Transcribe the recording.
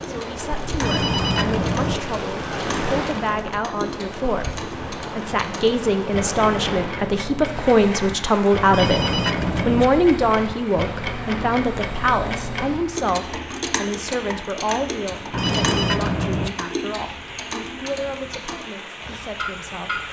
So he set to work, and with much trouble, pulled the bag out onto the floor, and sat gazing in astonishment at the heap of coins which tumbled out of it. When morning dawned he woke, and found that the palace, and himself, and his servants were all real, and that he was not dreaming after all. In the theater of its apartments, he said to himself,